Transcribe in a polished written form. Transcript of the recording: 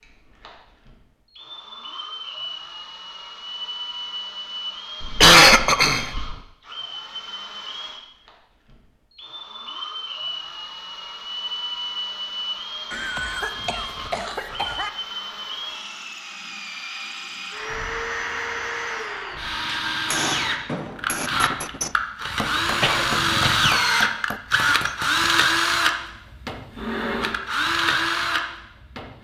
(no speech)